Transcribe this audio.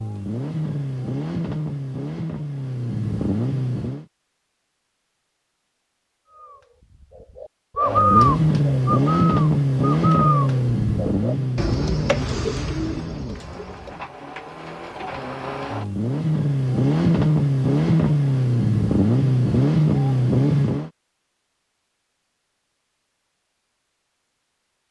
(no speech)